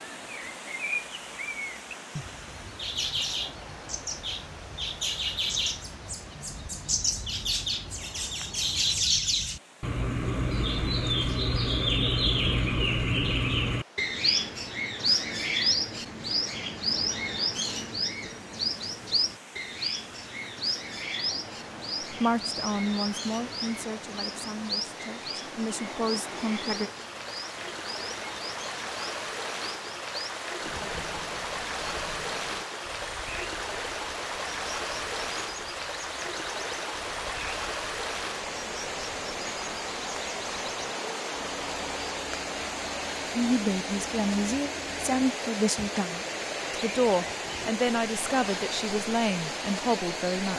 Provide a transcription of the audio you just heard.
Marched on once more in search of Alexander's church and the supposed confederate. He bade his Grand Vizier send for the Sultan to the door, and then I discovered that she was lame and hobbled very much.